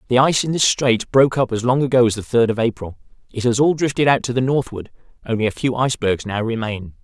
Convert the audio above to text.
The ice in this strait broke up as long ago as the 3rd of April. It has all drifted out to the northward. Only a few icebergs now remain.